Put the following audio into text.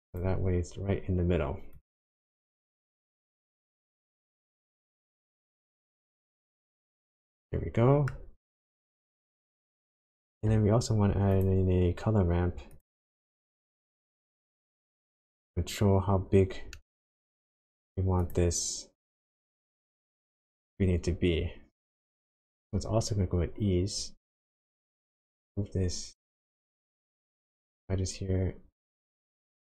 So that way it's right in the middle. There we go. And then we also want to add in a color ramp to show how big we want this reading to be. It's also going to go with ease. Move this right just here.